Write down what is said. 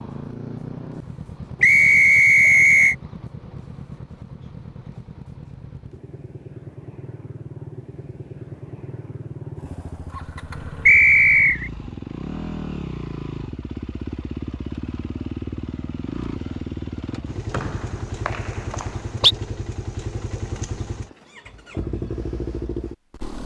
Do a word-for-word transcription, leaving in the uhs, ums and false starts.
(no speech)